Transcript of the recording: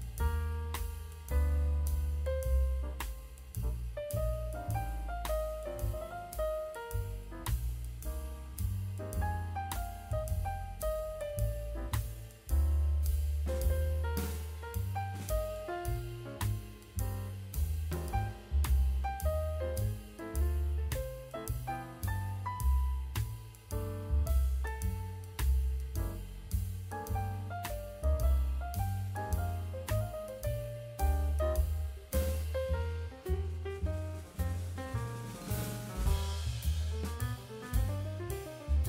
(no speech)